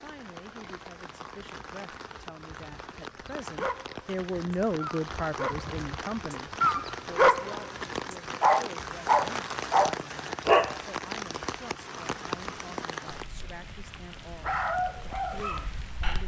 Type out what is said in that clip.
Finally, he recovered sufficient breath to tell me that, at present, there were no good carpenters in the company. There was the option of being killed rather than so I'm in a flux when I am talking about scratches and all. 3. Hand